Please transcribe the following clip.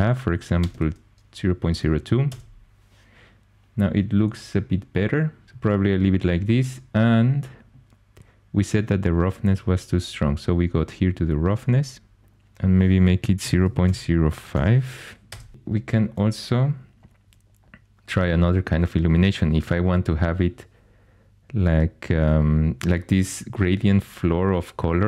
have, for example, 0.02. Now it looks a bit better. So probably I leave it like this. And we said that the roughness was too strong. So we got here to the roughness and maybe make it 0.05. We can also try another kind of illumination. If I want to have it like this gradient floor of color,